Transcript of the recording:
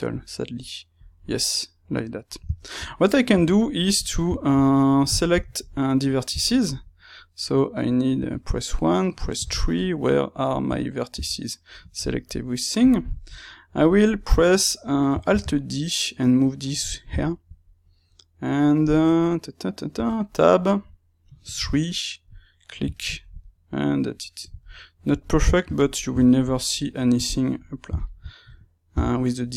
title, sadly. Yes, like that. What I can do is to select the vertices. So I need press 1, press 3, where are my vertices? Select everything. I will press Alt-D and move this here. And tab, 3, click, and that's it. Not perfect, but you will never see anything apply with the